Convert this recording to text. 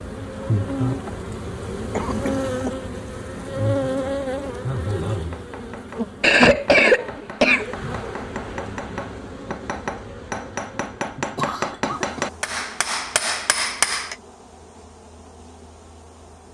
(no speech)